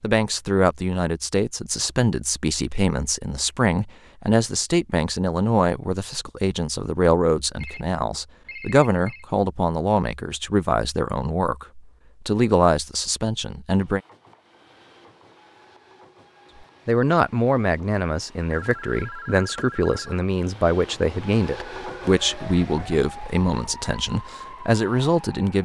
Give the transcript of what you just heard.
The banks throughout the United States had suspended specie payments in the spring, and as the state banks in Illinois were the fiscal agents of the railroads and canals, the governor called upon the lawmakers to revise their own work, to legalize the suspension and to bring... They were not more magnanimous in their victory than scrupulous in the means by which they had gained it, which we will give a moment's attention, as it resulted in giving